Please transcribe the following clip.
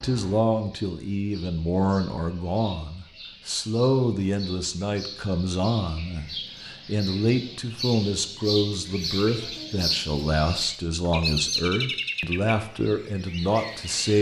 'Tis long till eve and morn are gone, slow the endless night comes on, and late to fullness grows the birth that shall last as long as earth, laughter and naught to say.